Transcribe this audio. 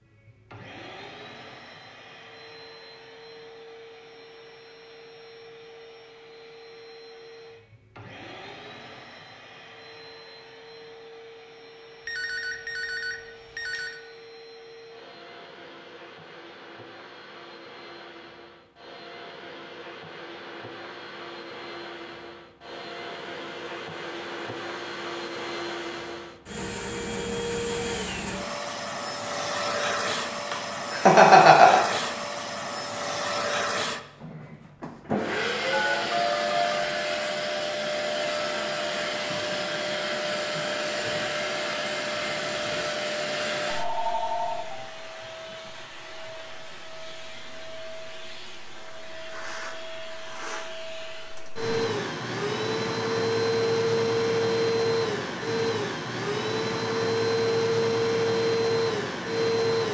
(no speech)